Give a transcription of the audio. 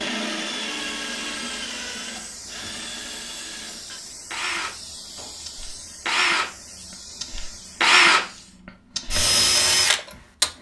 (no speech)